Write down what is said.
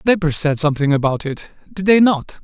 They said something about it, did they not?